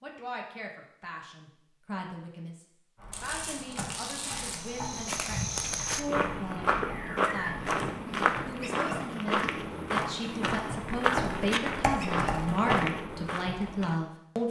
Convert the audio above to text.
What do I care for fashion? Cried the Wiccamus. Fashion means other people's whims and strength. Poor Claude sighed, who was listening that she could but suppose her favorite cousin was a martyr to blighted love.